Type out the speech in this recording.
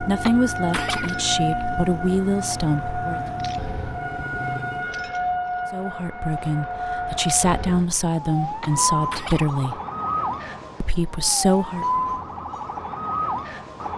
Nothing was left to eat sheep but a wee little stump so heartbroken that she sat down beside them and sobbed bitterly. Peep was so heartbroken